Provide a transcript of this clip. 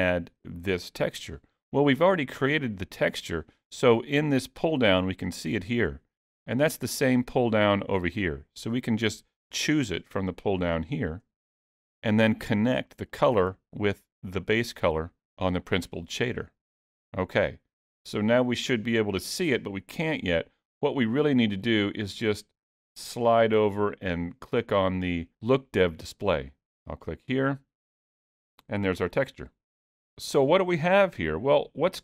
add this texture? Well, we've already created the texture, so in this pull down we can see it here. And that's the same pull down over here. So we can just choose it from the pull down here and then connect the color with the base color on the principled shader. Okay, so now we should be able to see it, but we can't yet. What we really need to do is just slide over and click on the Look Dev Display. I'll click here, and there's our texture. So what do we have here? Well, what's